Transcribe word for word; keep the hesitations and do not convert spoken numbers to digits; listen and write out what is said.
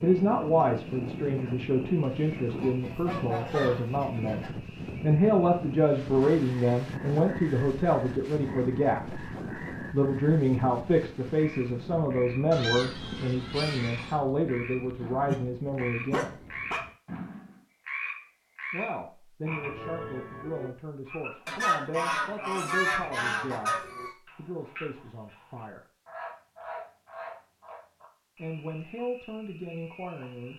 It is not wise for the stranger to show too much interest in the personal affairs of mountain men, and Hale left the judge berating them and went to the hotel to get ready for the gap, little dreaming how fixed the faces of some of those men were in his brain and how later they were to rise in his memory again. Well, then he looked sharply at the girl and turned his horse. Come on, Ben, let those big colleges be out. The girl's face was on fire. And when Hale turned again inquiringly,